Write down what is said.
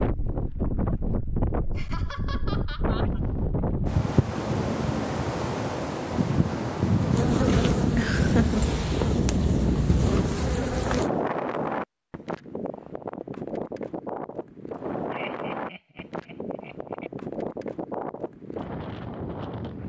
(no speech)